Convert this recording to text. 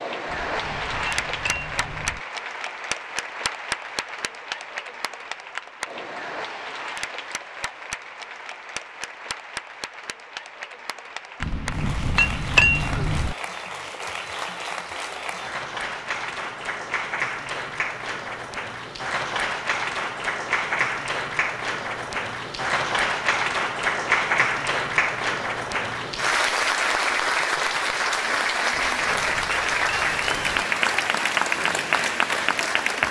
(no speech)